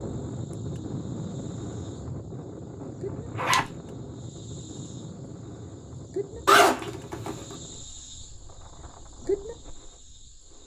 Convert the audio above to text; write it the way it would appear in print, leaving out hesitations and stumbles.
Good night.